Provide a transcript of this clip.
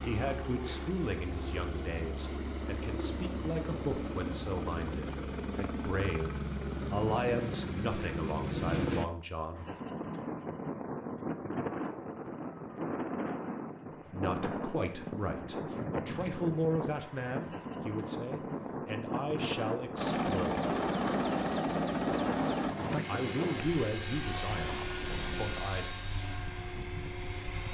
He had good schooling in his young days, and can speak like a book when so minded, and brave. A lion's nothing alongside of Long John. Not quite right. A trifle more of that, man, he would say, and I shall explode. I will do as you desire, for I